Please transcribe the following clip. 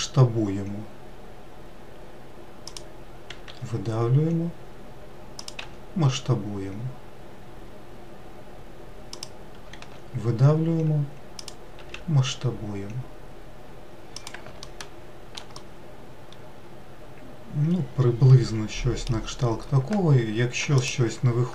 Штабуємо. Видавлюємо. Масштабуємо. Видавлюємо. Масштабуємо. Ну, приблизно щось на кшталт такого. Якщо щось не виходить,